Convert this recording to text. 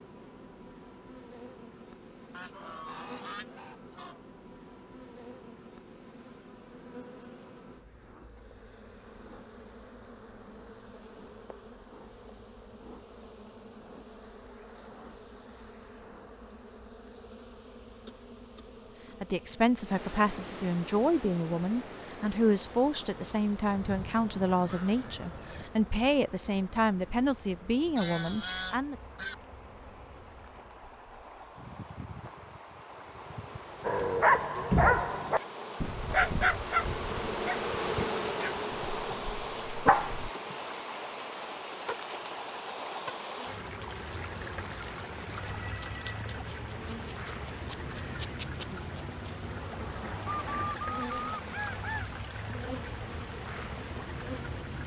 At the expense of her capacity to enjoy being a woman, and who is forced at the same time to encounter the laws of nature, and pay at the same time the penalty of being a woman, and